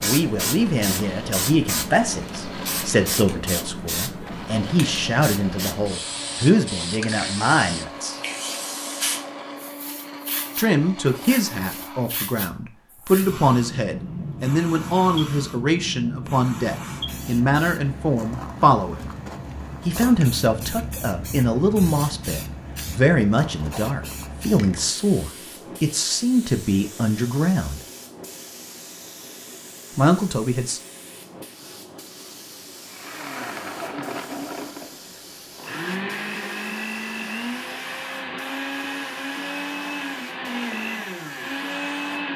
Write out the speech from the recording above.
"We will leave him here till he confesses," said Silvertail Squirrel, and he shouted into the hole, "Who's been digging up my nuts?" Trim took his hat off the ground, put it upon his head, and then went on with his oration upon death, in manner and form following. He found himself tucked up in a little moss bed, very much in the dark, feeling sore. It seemed to be underground. My Uncle Toby had...